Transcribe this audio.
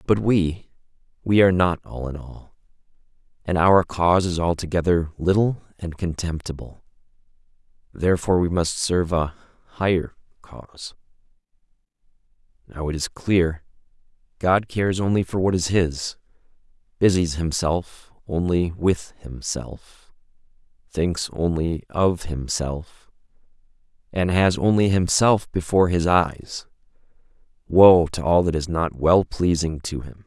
But we are not all in all, and our cause is altogether little and contemptible. Therefore we must serve a higher cause. Now it is clear, God cares only for what is his, busies himself only with himself, thinks only of himself, and has only himself before his eyes. Woe to all that is not well-pleasing to him.